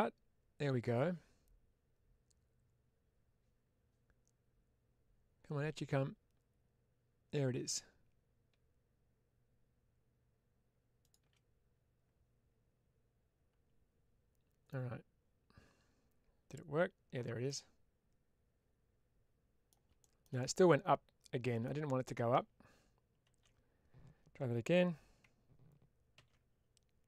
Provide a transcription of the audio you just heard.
There we go. Come on, out you come. There it is. All right. Did it work? Yeah, there it is. No, it still went up again. I didn't want it to go up. Try that again.